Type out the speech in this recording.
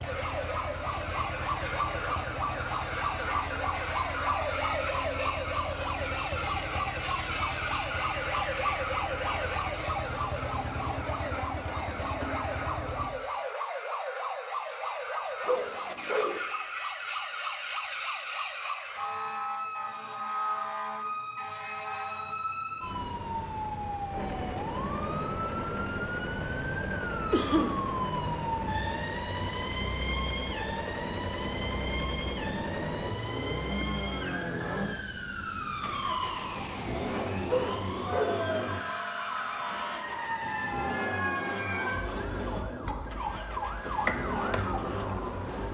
(no speech)